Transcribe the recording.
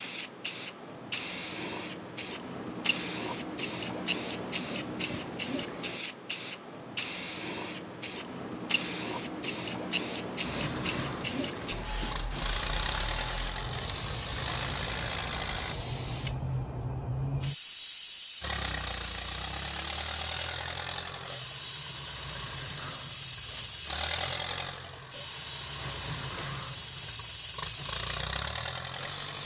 (no speech)